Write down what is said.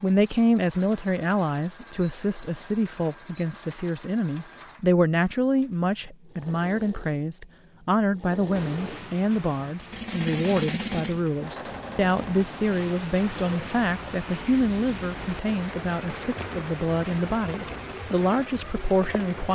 When they came as military allies to assist a city folk against a fierce enemy, they were naturally much admired and praised, honored by the women and the bards, and rewarded by the rulers. No doubt this theory was based on the fact that the human liver contains about 1/6 of the blood in the body. The largest proportion required